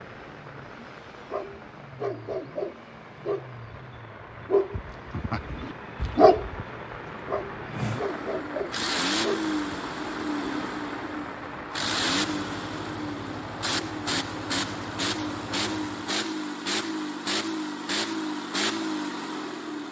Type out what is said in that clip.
(no speech)